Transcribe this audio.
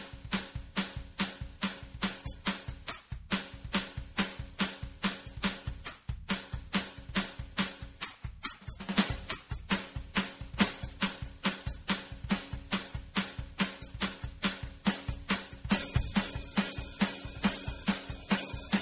(no speech)